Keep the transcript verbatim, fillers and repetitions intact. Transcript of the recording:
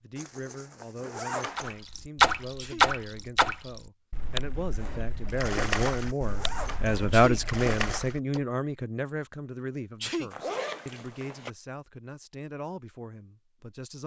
The deep river, although it was on their flank, seemed to flow as a barrier against the foe. And it was, in fact, a barrier more and more, as without its command the second Union army could never have come to the relief of the first. The brigades of the South could not stand at all before him, but just as